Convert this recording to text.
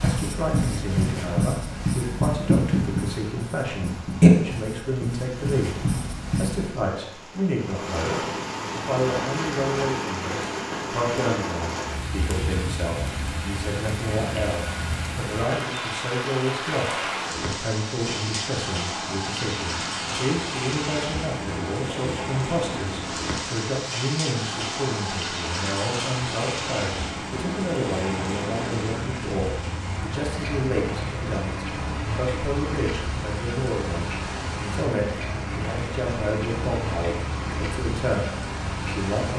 It's right continued, however, with quite a doctor-conceited fashion, which makes women take the lead. As to flight, we need not know it, by the only revelation was Bob Gurnville, he called himself, and said nothing about hell, but the right was to save all this job, painful and distressing with decision. These were universal nothing of all sorts of impostors, who adopt new means of fooling people in their old unsolved clothes. They took another way than the one they went before, just as we late jumped, across the bridge over the waterfront. From it, we had to jump over the bog hole into the turf.